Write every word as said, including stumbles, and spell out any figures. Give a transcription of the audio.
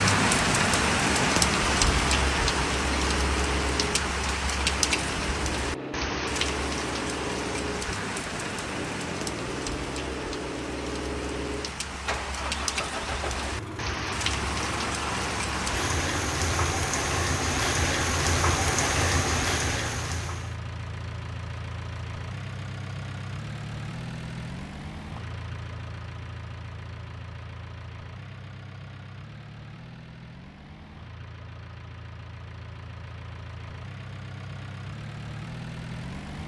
(no speech)